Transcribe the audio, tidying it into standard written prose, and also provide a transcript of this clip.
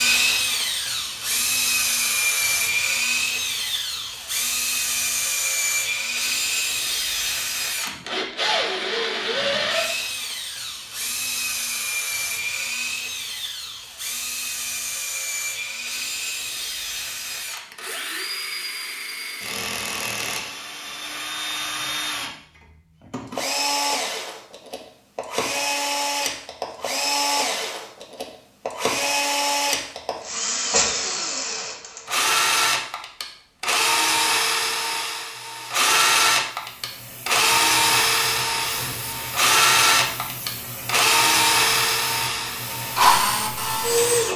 (no speech)